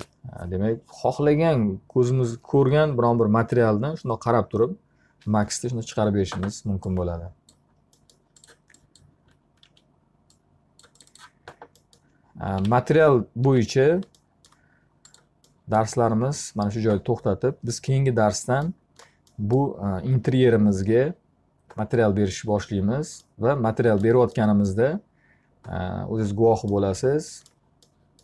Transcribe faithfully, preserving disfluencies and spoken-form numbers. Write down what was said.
Demak, xohlagan ko'zimiz ko'rgan biron bir materialdan shunday qarab turib, Max'da shuni chiqarib berishimiz mumkin bo'ladi. Material bo'yicha darslarimiz mana shu joyda to'xtatib, biz keyingi darsdan bu interyerimizga material berishni boshlaymiz va material berayotganimizda o'zingiz guvohi bo'lasiz.